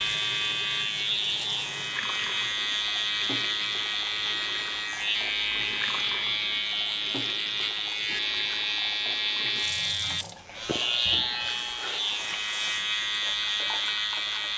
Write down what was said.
(no speech)